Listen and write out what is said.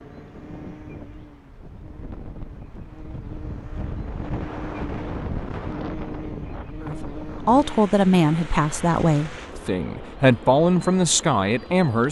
All told that a man had passed that way. Thing had fallen from the sky at Amherst